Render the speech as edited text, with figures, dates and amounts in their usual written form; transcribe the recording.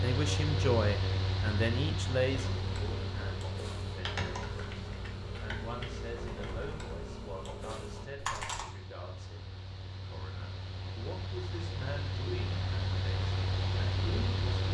They wish him joy, and then each lays hand on him. And one says in a low voice, while another steadfastly regards him, coroner, what was this man doing?